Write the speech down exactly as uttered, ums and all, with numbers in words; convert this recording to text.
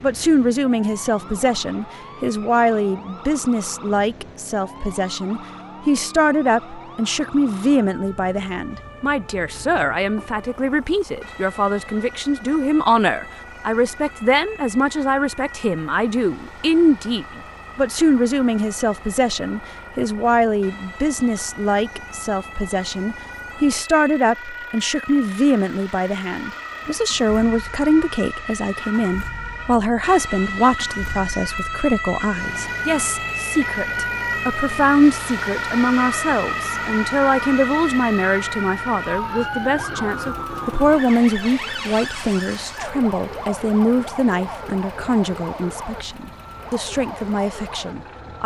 But soon resuming his self-possession, his wily, business-like self-possession, he started up and shook me vehemently by the hand. My dear sir, I emphatically repeat it. Your father's convictions do him honor. I respect them as much as I respect him, I do, indeed. But soon resuming his self-possession, his wily, business-like self-possession, he started up and shook me vehemently by the hand. Missus Sherwin was cutting the cake as I came in, while her husband watched the process with critical eyes. Yes, secret. A profound secret among ourselves, until I can divulge my marriage to my father with the best chance of... The poor woman's weak, white fingers trembled as they moved the knife under conjugal inspection. The strength of my affection,